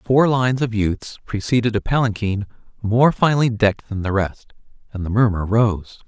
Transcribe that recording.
4 lines of youths preceded a palanquin more finely decked than the rest, and the murmur rose.